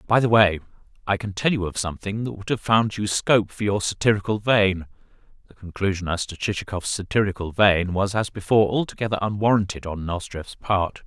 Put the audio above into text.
By the way, I can tell you of something that would have found you scope for your satirical vein. The conclusion as to Chichikov's satirical vein was, as before, altogether unwarranted on Nostrov's part.